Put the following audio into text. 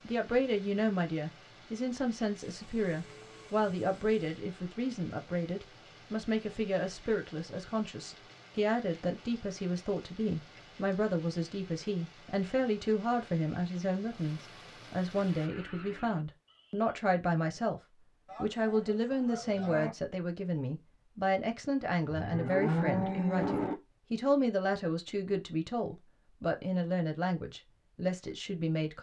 The upbraided, you know, my dear, is in some sense a superior, while the upbraided, if with reason upbraided, must make a figure as spiritless as conscious. He added that deep as he was thought to be, my brother was as deep as he, and fairly too hard for him at his own reckonings, as one day it would be found. Not tried by myself, which I will deliver in the same words that they were given me, by an excellent angler and a very friend in writing. He told me the latter was too good to be told, but in a learned language, lest it should be made